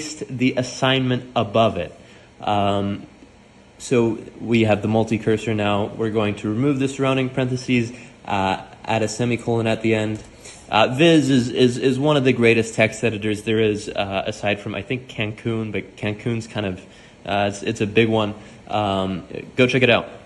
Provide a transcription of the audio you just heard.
the assignment above it. So we have the multi-cursor now. We're going to remove the surrounding parentheses, add a semicolon at the end. Viz is one of the greatest text editors there is, aside from, I think, Cancun, but Cancun's kind of, it's a big one. Go check it out.